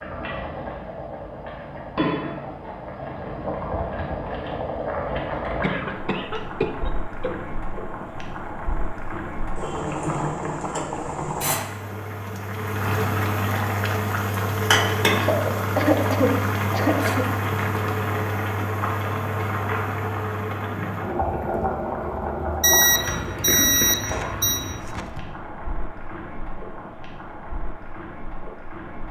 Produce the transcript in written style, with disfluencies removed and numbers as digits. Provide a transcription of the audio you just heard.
(no speech)